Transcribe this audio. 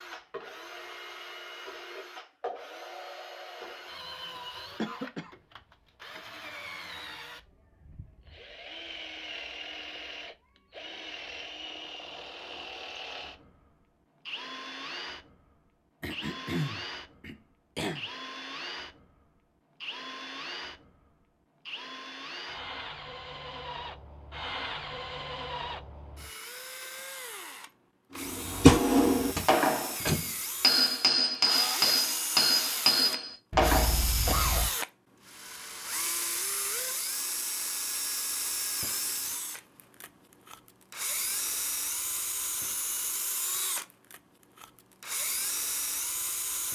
(no speech)